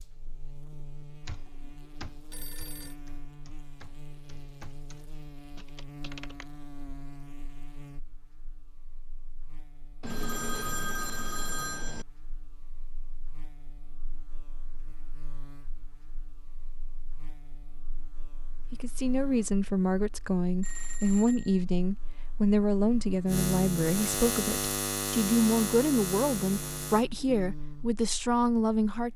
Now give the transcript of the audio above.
He could see no reason for Margaret's going, and one evening, when they were alone together in the library, he spoke of it. She'd do more good in the world than right here, with the strong, loving heart